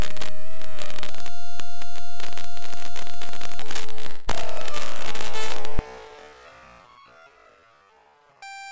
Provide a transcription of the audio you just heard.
(no speech)